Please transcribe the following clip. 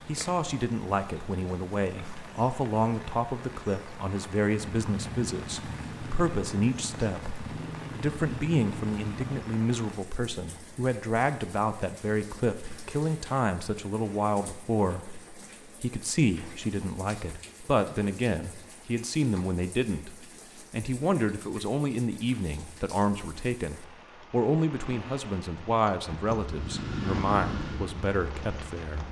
He saw she didn't like it when he went away, off along the top of the cliff on his various business visits, purpose in each step, a different being from the indignantly miserable person who had dragged about that very cliff, killing time such a little while before. He could see she didn't like it, but then again, he had seen them when they didn't, and he wondered if it was only in the evening that arms were taken, or only between husbands and wives and relatives, her mind was better kept there.